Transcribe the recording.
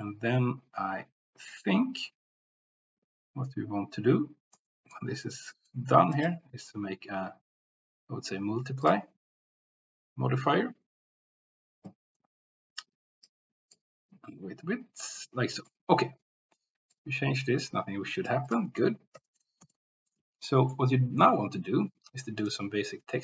And then I think what we want to do when this is done here is to make a, I would say, multiply modifier. And wait a bit, like so. Okay, we change this, nothing should happen, good. So what you now want to do is to do some basic text